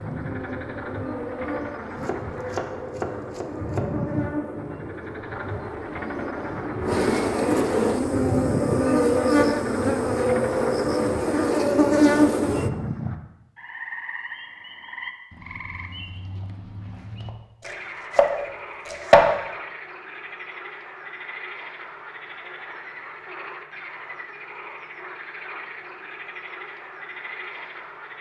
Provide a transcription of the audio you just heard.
(no speech)